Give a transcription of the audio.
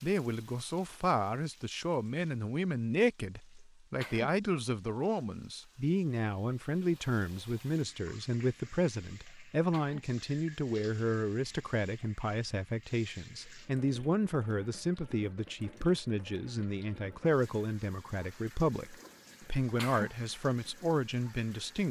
They will go so far as to show men and women naked, like the idols of the Romans. Being now on friendly terms with ministers and with the president, Eveline continued to wear her aristocratic and pious affectations, and these won for her the sympathy of the chief personages in the anti-clerical and democratic republic. Penguin art has from its origin been distinguished